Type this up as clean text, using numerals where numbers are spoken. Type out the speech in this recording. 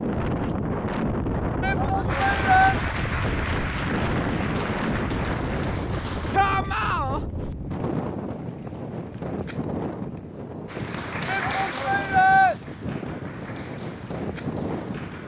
Come on!